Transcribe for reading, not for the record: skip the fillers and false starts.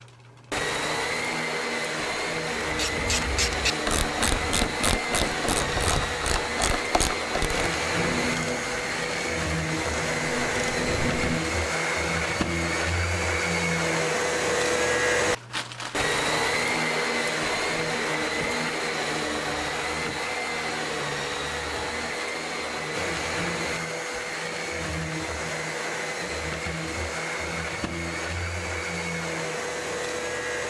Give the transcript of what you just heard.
(no speech)